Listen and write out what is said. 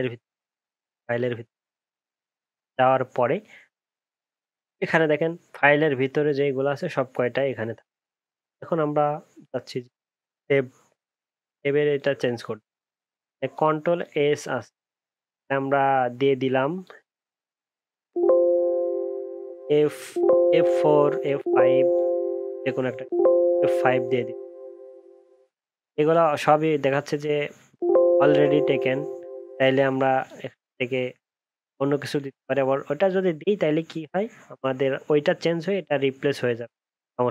ফাইলের ভিতরে যাওয়ার পরে এখানে দেখেন ফাইলের ভিতরে যেগুলো আছে সব কয়টা এখানে থাকে। এখন আমরা যাচ্ছি সেভের এটা চেঞ্জ করতে, কন্ট্রোল এস আছে, আমরা দিয়ে দিলাম F4 F5 যে কোনো একটা F5 দিয়ে দিই। এগুলো সবই দেখাচ্ছে যে অলরেডি টেকেন, তাইলে আমরা থেকে অন্য কিছু দিতে পারি। আবার ওটা যদি দিই তাইলে কি হয়, আমাদের ওইটা চেঞ্জ হয়ে এটা রিপ্লেস হয়ে যাবে।